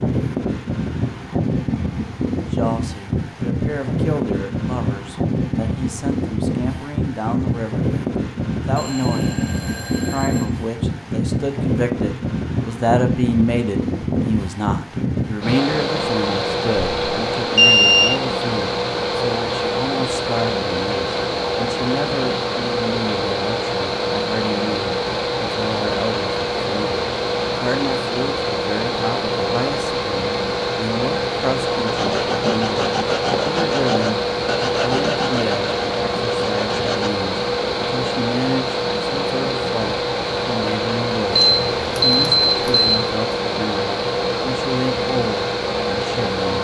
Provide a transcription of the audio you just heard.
Jealousy to a pair of killdeer lovers that he sent them scampering down the river without knowing it. The crime of which they stood convicted was that of being mated when he was not. The remainder of the family stood and took note of all the food, so that she almost starved in the waist, and she never even knew the luxury of ready meal until her elders had flown. Cardinal fruits were very topical rice, and what crust pieces were being undergirding according to the exercise she used, until she managed some sort of flight to a neighboring bush. She used to play without the ground, and she lay cold and shivering.